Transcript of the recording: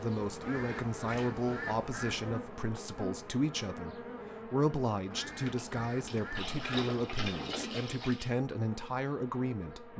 the most irreconcilable opposition of principles to each other, were obliged to disguise their particular opinions and to pretend an entire agreement